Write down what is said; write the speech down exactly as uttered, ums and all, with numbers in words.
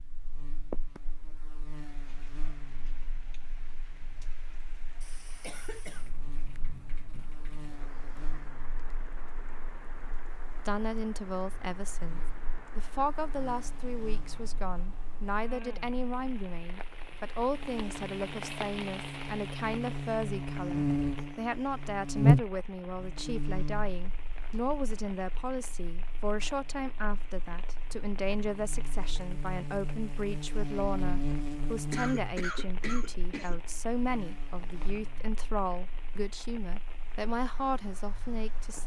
Done at intervals ever since. The fog of the last three weeks was gone, neither did any rhyme remain, but all things had a look of sameness and a kind of furzy colour. They had not dared to meddle with me while the chief lay dying, nor was it in their policy, for a short time after that, to endanger their succession by an open breach with Lorna, whose tender age and beauty held so many of the youth in thrall, good humour, that my heart has often ached to